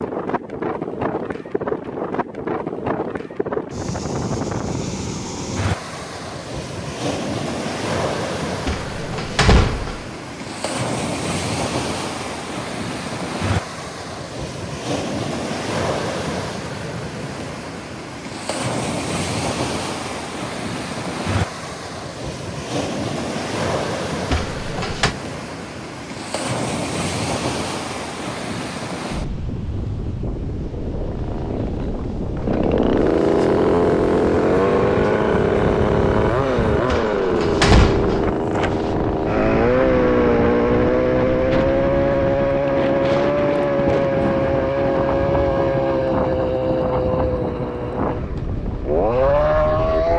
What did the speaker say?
(no speech)